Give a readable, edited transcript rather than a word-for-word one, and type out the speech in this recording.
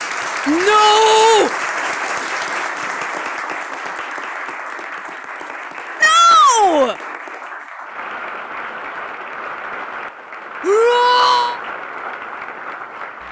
No! No!